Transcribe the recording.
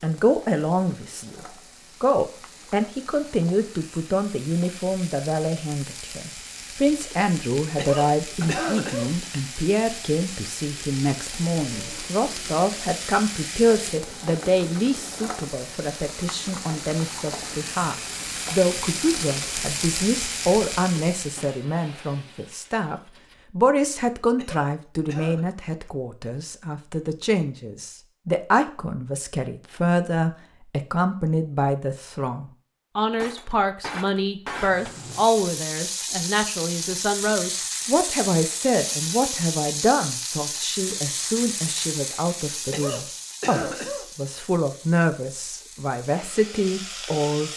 and go along with you. Go." And he continued to put on the uniform the valet handed him. Prince Andrew had arrived in the evening, and Pierre came to see him next morning. Rostov had come to Tilsit the day least suitable for a petition on Denisov's behalf. Though Kutuzov had dismissed all unnecessary men from his staff, Boris had contrived to remain at headquarters after the changes. The icon was carried further, accompanied by the throng. Honors, parks, money, birth, all were theirs, as naturally as the sun rose. "What have I said and what have I done?" thought she as soon as she was out of the room. Both was full of nervous vivacity or